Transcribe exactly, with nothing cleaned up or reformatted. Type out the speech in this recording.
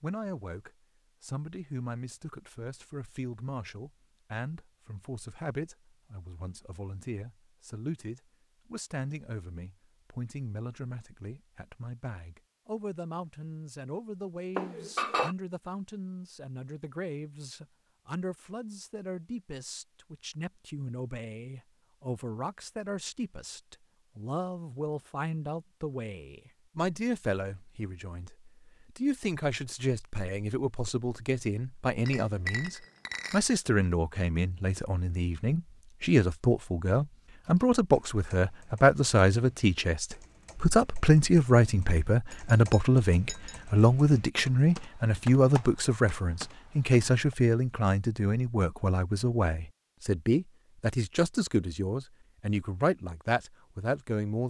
When I awoke, somebody whom I mistook at first for a field marshal, and, from force of habit, I was once a volunteer, saluted, was standing over me, pointing melodramatically at my bag. Over the mountains and over the waves, under the fountains and under the graves, under floods that are deepest, which Neptune obey, over rocks that are steepest, love will find out the way. My dear fellow, he rejoined, do you think I should suggest paying if it were possible to get in by any other means? My sister-in-law came in later on in the evening. She is a thoughtful girl, and brought a box with her about the size of a tea-chest. Put up plenty of writing paper and a bottle of ink, along with a dictionary and a few other books of reference, in case I should feel inclined to do any work while I was away. Said B, that is just as good as yours, and you can write like that without going more